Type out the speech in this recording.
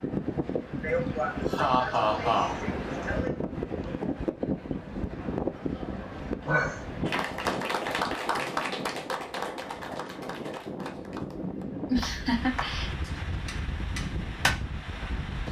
Ha ha ha.